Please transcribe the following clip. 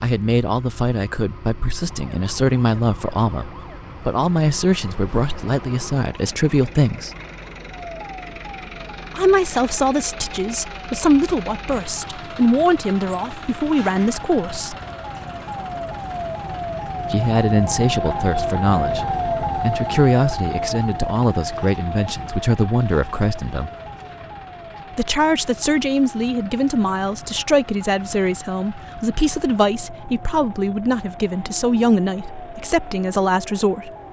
I had made all the fight I could by persisting in asserting my love for Alma, but all my assertions were brushed lightly aside as trivial things. I myself saw the stitches with some little what burst, and warned him thereof before we ran this course. She had an insatiable thirst for knowledge, and her curiosity extended to all of those great inventions which are the wonder of Christendom. The charge that Sir James Lee had given to Miles to strike at his adversary's helm was a piece of advice he probably would not have given to so young a knight, excepting as a last resort.